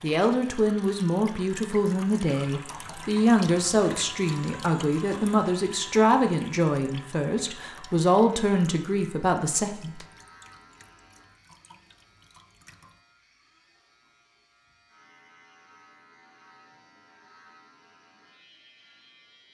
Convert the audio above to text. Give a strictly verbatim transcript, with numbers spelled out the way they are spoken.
The elder twin was more beautiful than the day, the younger so extremely ugly that the mother's extravagant joy in the first was all turned to grief about the second.